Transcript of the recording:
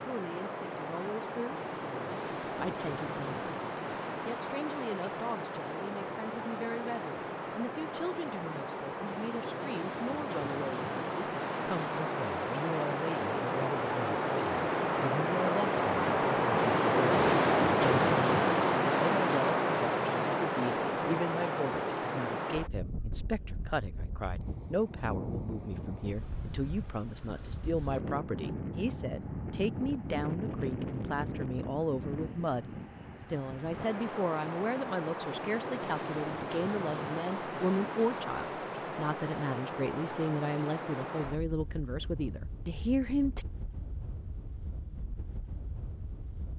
Oh, and the instinct is always true? I tend to think. Yet, strangely enough, dogs generally make friends with me very readily, and the few children to whom I've spoken have neither screamed nor run away with me. Come this way, when you are a lady, and ready to go to play, and when you are left hand, even my bullet cannot escape him. Inspector Cutting, I cried, no power will move me from here until you promise not to steal my property. He said, take me down the creek and plaster me all over with mud. Still, as I said before, I'm aware that my looks are scarcely calculated to gain the love of man, woman, or child. Not that it matters greatly, seeing that I am likely to hold very little converse with either. To hear him